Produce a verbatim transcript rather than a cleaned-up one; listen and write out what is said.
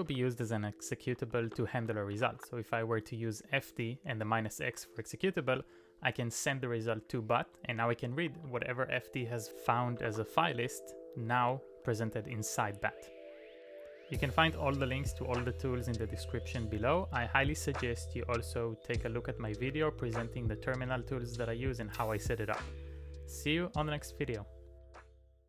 be used as an executable to handle a result. So if I were to use F D and the minus X for executable, I can send the result to bot, and now I can read whatever F D has found as a file list now presented inside bat. You can find all the links to all the tools in the description below. I highly suggest you also take a look at my video presenting the terminal tools that I use and how I set it up. See you on the next video.